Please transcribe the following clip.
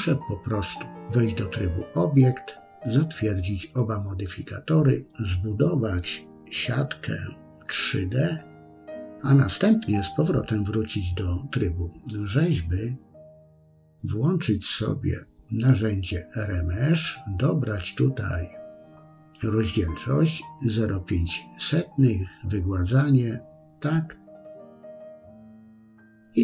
Muszę po prostu wejść do trybu Obiekt, zatwierdzić oba modyfikatory, zbudować siatkę 3D, a następnie z powrotem wrócić do trybu Rzeźby, włączyć sobie narzędzie RMesh, dobrać tutaj rozdzielczość 0,05, wygładzanie, tak.